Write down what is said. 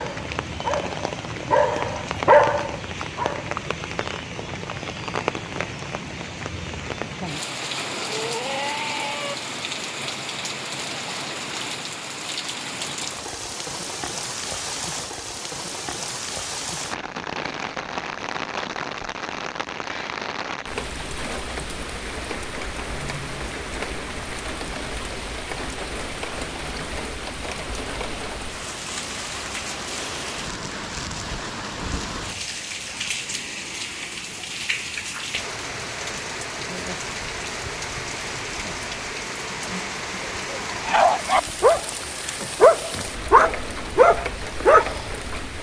(no speech)